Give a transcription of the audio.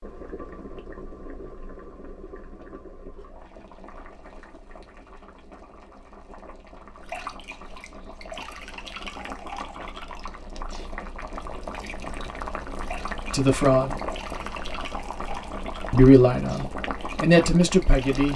To the frog, Beery Lionel, and yet to Mr. Peggotty,